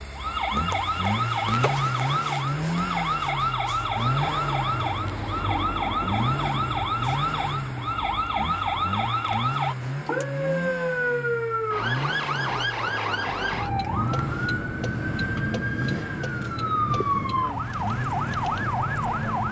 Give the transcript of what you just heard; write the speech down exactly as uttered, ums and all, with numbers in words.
(no speech)